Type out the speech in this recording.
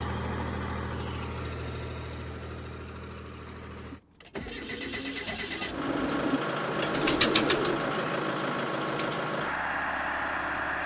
(no speech)